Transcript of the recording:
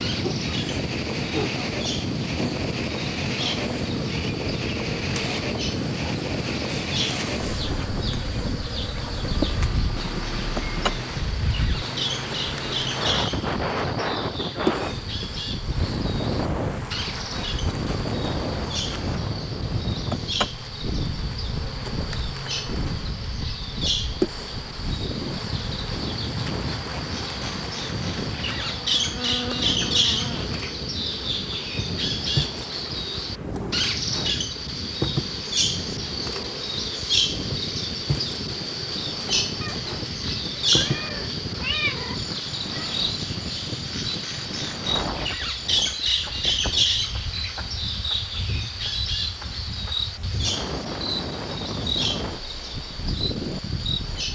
(no speech)